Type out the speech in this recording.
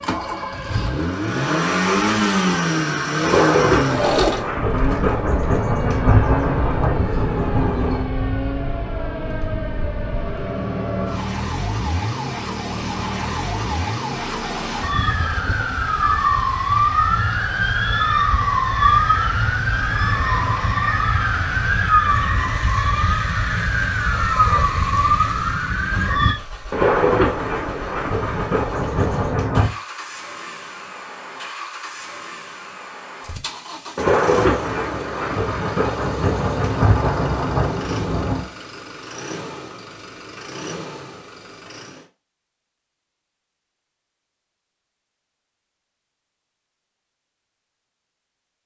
(no speech)